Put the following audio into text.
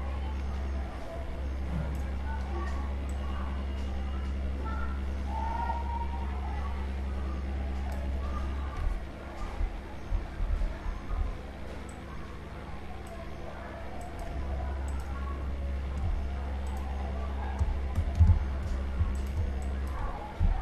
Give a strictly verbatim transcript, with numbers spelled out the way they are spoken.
(no speech)